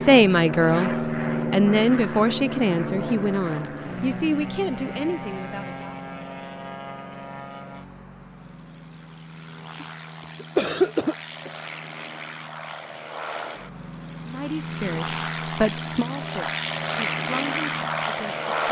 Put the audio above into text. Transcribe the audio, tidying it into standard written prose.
Say, my girl. And then, before she could answer, he went on. You see, we can't do anything without a doctor. Mighty spirit, but small fists, he flung himself against the